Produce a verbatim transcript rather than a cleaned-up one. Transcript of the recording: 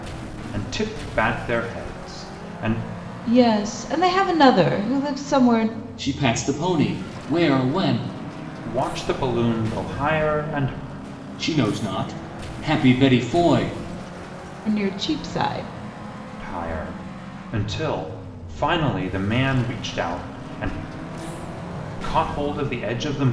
and tipped back their heads, and... Yes, and they have another, who lives somewhere... She pats the pony. Where or when? Watch the balloon go higher and... She knows not. Happy Betty Foy. Near Cheapside. Higher. Until, finally, the man reached out and caught hold of the edge of the